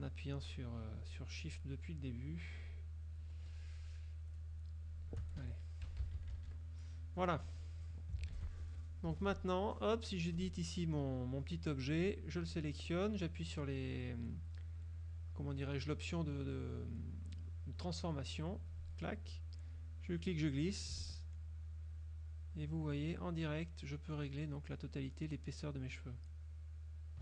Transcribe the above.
en appuyant sur Shift depuis le début. Allez. Voilà. Donc maintenant, hop, si j'édite ici mon petit objet, je le sélectionne, j'appuie sur les, comment dirais-je, l'option de transformation, clac, je clique, je glisse, et vous voyez en direct, je peux régler donc la totalité, l'épaisseur de mes cheveux.